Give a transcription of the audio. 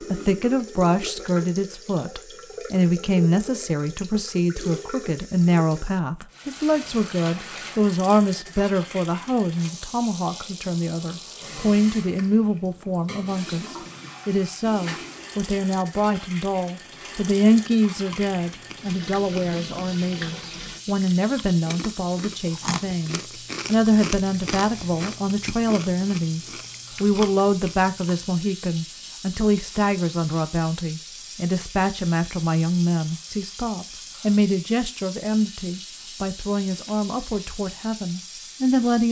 A thicket of brush skirted its foot, and it became necessary to proceed through a crooked and narrow path. "His legs were good, though his arm is better for the hoe than the tomahawk," returned the other, pointing to the immovable form of Uncas. "It is so, for they are now bright and dull; but the Yengeese are dead, and the Delawares are our neighbors." One had never been known to follow the chase in vain. Another had been indefatigable on the trail of their enemies. "We will load the back of this Mohican until he staggers under our bounty, and dispatch him after my young men." He stopped, and made a gesture of amity by throwing his arm upward toward heaven, and then letting